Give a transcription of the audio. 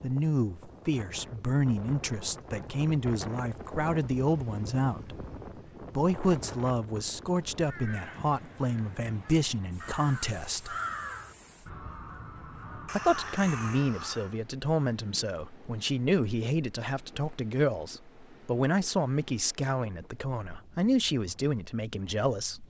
The new, fierce, burning interests that came into his life crowded the old ones out. Boyhood's love was scorched up in that hot flame of ambition and contest. I thought it kind of mean of Sylvia to torment him so, when she knew he hated to have to talk to girls. But when I saw Mickey scowling at the corner, I knew she was doing it to make him jealous.